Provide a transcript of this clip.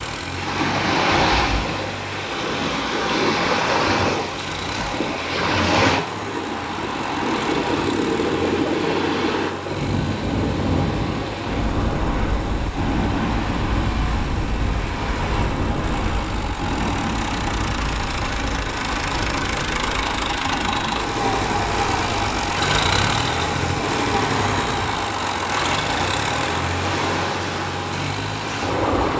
(no speech)